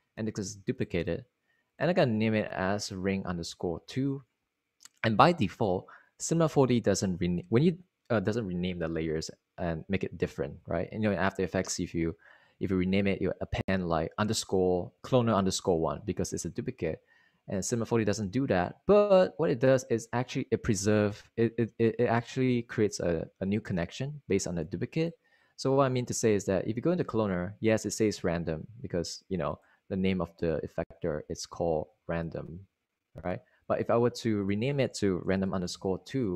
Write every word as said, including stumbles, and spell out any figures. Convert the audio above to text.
and just duplicate it. And I'm gonna name it as ring underscore two. And by default, Cinema four D doesn't rename when you uh, doesn't rename the layers and make it different, right? And you know, in After Effects, if you if you rename it, you append like underscore cloner underscore one because it's a duplicate. And Cinema four D doesn't do that. But what it does is actually it preserve it it, it actually creates a, a new connection based on a duplicate. So what I mean to say is that if you go into cloner, yes, it says random because you know the name of the effector is called random, right? But if I were to rename it to random underscore two,